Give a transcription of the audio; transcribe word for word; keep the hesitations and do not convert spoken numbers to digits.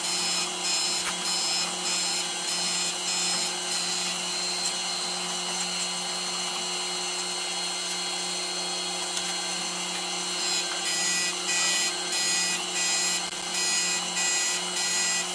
(no speech)